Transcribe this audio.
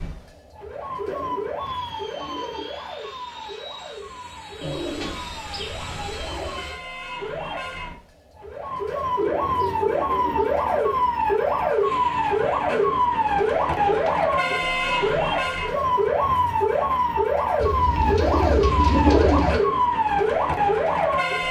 (no speech)